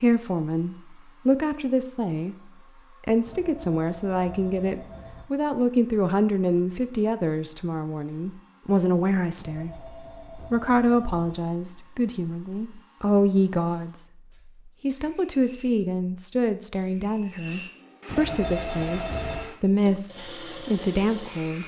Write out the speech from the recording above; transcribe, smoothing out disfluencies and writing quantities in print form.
Here, foreman, look after this sleigh, and stick it somewhere so that I can get it without looking through 150 others tomorrow morning. Wasn't aware I stared." Ricardo apologized good-humouredly. "Oh, ye gods!" He stumbled to his feet and stood staring down at her, first at this place, the mist, into damp cold,